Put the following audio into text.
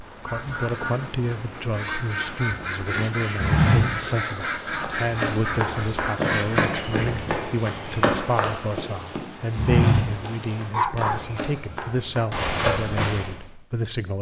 Carton got a quantity of a drug from his fumes within the remains of his senses, and with this in his pocket very much drained, he went to the spot of Barsad, and bade him redeem his promise and take him to the cell where Brevet waited for the signal